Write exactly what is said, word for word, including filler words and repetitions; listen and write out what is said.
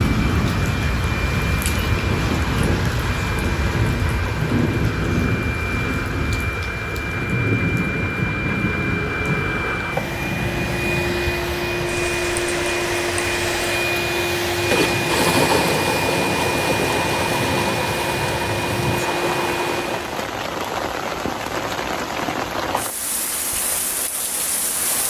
(no speech)